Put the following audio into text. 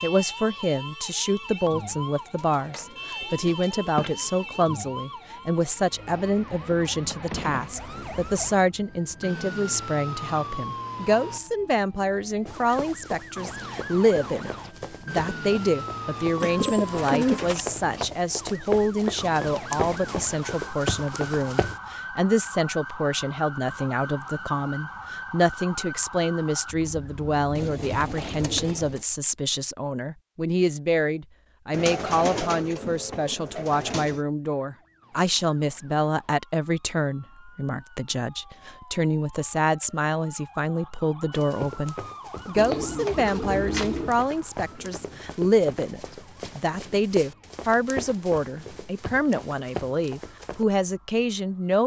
It was for him to shoot the bolts and lift the bars, but he went about it so clumsily, and with such evident aversion to the task, that the sergeant instinctively sprang to help him. "Ghosts and vampires and crawling spectres live in it, that they do." But the arrangement of light was such as to hold in shadow all but the central portion of the room, and this central portion held nothing out of the common, nothing to explain the mysteries of the dwelling or the apprehensions of its suspicious owner. "When he is buried, I may call upon you for a special to watch my room door." "I shall miss Bella at every turn," remarked the judge, turning with a sad smile as he finally pulled the door open. "Ghosts and vampires and crawling spectres live in it, that they do. Harbors a boarder, a permanent one I believe, who has occasioned no